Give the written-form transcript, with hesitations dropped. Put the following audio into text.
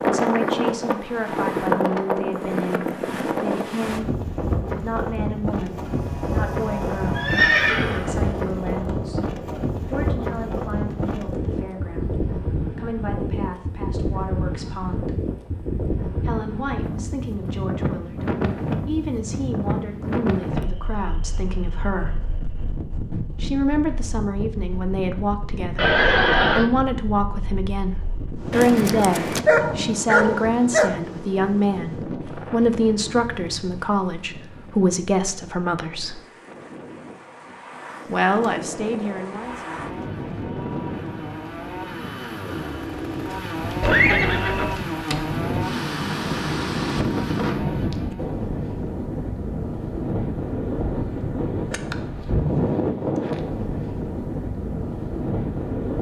In some way chaste and purified by the mood they had been in, they became not man and woman, not boy and girl, excited little animals. George and Helen climbed the hill to the fairground, coming by the path past Waterworks Pond. Helen White was thinking of George Willard, even as he wandered gloomily through the crowds, thinking of her. She remembered the summer evening when they had walked together, and wanted to walk with him again. During the day, she sat in the grandstand with a young man, one of the instructors from the college, who was a guest of her mother's. Well, I've stayed here in Winesburg.